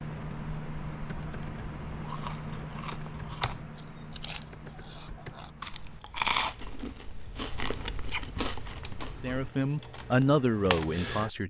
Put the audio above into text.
Seraphim, another row in posture